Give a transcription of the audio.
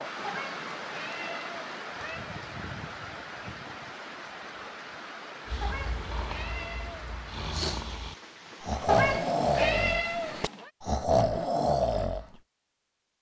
(no speech)